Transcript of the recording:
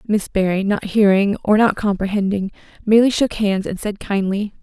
Miss Barry, not hearing or not comprehending, merely shook hands and said kindly,